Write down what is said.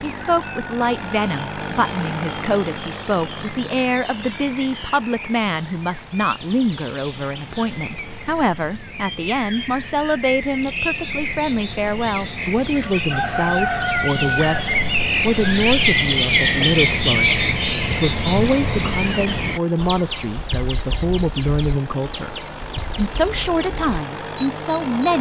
He spoke with light venom, buttoning his coat as he spoke with the air of the busy public man who must not linger over an appointment. However, at the end, Marcella bade him a perfectly friendly farewell. Whether it was in the south or the west or the north of Europe that letters flourished, it was always the convent or the monastery that was the home of learning and culture. In so short a time, in so many